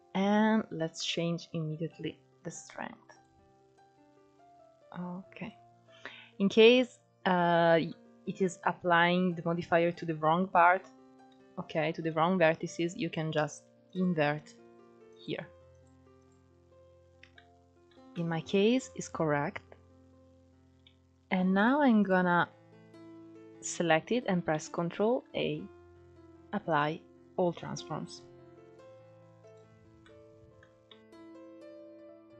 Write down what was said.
And let's change immediately the strength. Okay. In case it is applying the modifier to the wrong part, okay, to the wrong vertices, you can just invert here. In my case, it's correct. And now I'm gonna select it and press Ctrl A, apply all transforms.